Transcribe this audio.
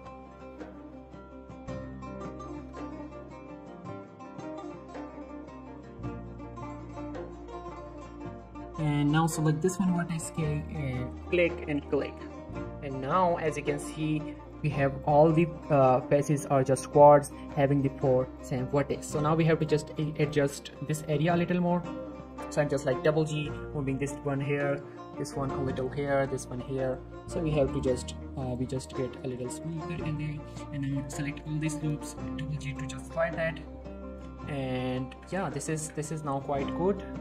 And now select this one, vertex K, and click and click. And now as you can see, we have all the faces are just quads having the 4 same vertex. So now we have to just adjust this area a little more. So I'm just like double G, moving this one here, this one a little here, this one here. So we have to just we just get a little smoother in there. And now select all these loops, double G to just slide that. And yeah, this is now quite good.